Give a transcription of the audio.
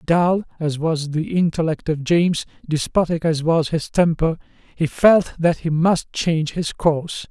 Dull as was the intellect of James, despotic as was his temper, he felt that he must change his course.